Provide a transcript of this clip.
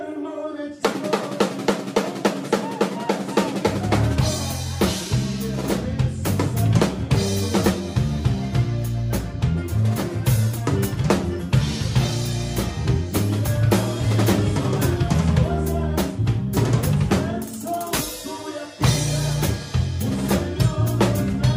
(no speech)